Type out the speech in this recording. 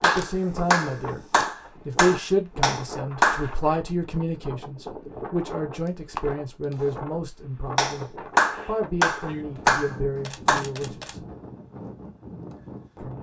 At the same time, my dear, if they should condescend to reply to your communications, which our joint experience renders most improbable, far be it from me to be a barrier to your wishes.